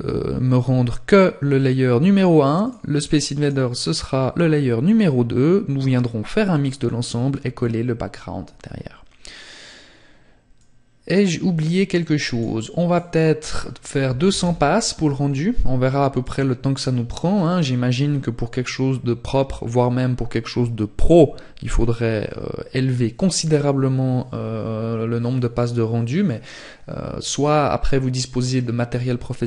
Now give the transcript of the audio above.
me rendre que le layer numéro 1, le Space Invader ce sera le layer numéro 2, nous viendrons faire un mix de l'ensemble et coller le background derrière. Ai-je oublié quelque chose? On va peut-être faire 200 passes pour le rendu, on verra à peu près le temps que ça nous prend, hein. J'imagine que pour quelque chose de propre, voire même pour quelque chose de pro, il faudrait élever considérablement le nombre de passes de rendu, mais soit après vous disposez de matériel professionnel,